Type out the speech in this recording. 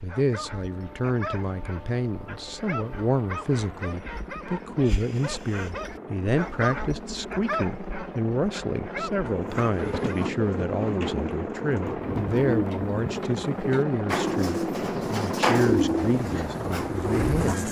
With this, I returned to my companions, somewhat warmer physically, but cooler in spirit. We then practiced squeaking and rustling several times to be sure that all was in good trim. From there, we marched to Superior Street, and the cheers greeted us on every hand.